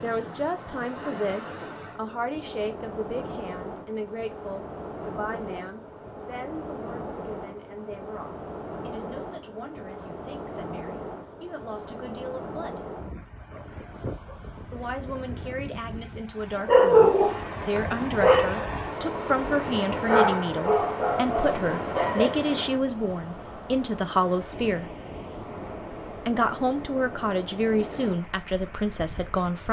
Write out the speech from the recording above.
There was just time for this, a hearty shake of the big hand, and a grateful "Good bye, ma'am." Then the word was given, and they were off. "It is no such wonder as you think," said Mary. "You have lost a good deal of blood." The wise woman carried Agnes into a dark room, there undressed her, took from her hand her knitting needles, and put her, naked as she was born, into the hollow sphere, and got home to her cottage very soon after the princess had gone from